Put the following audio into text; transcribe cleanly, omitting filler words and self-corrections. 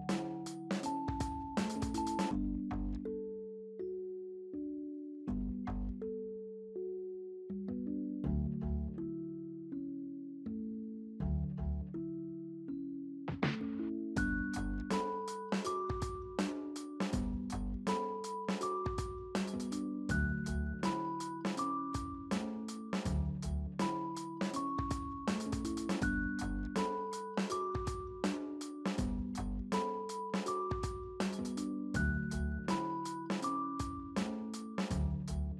(no speech)